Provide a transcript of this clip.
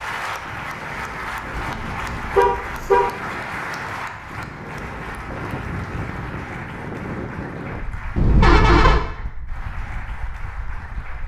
(no speech)